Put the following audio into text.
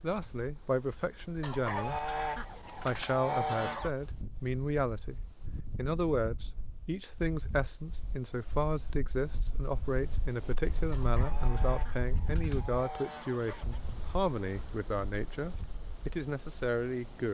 Lastly, by reflection in general, I shall, as I have said, mean reality. In other words, each thing's essence in so far as it exists and operates in a particular manner and without paying any regard to its duration. Harmony with our nature, it is necessarily good.